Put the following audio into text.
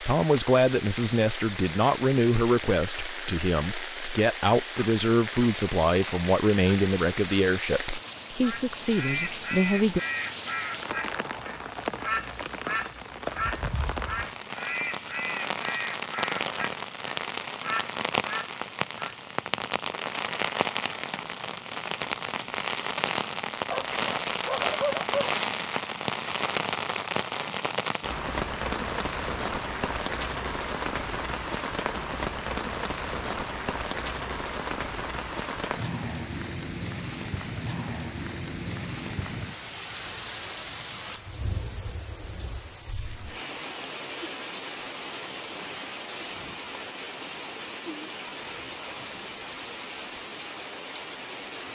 Tom was glad that Mrs. Nestor did not renew her request to him to get out the reserve food supply from what remained in the wreck of the airship. He succeeded. The heavy...